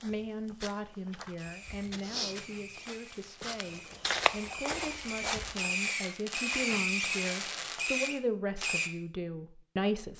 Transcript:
man brought him here, and now he is here to stay, and hold as much at home as if he belonged here, the way the rest of you do. Nicest